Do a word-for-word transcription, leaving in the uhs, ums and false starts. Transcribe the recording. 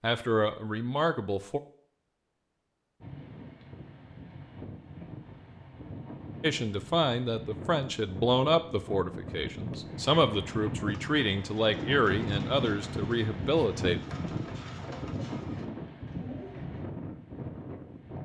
After a remarkable formation to find that the French had blown up the fortifications, some of the troops retreating to Lake Erie and others to rehabilitate them.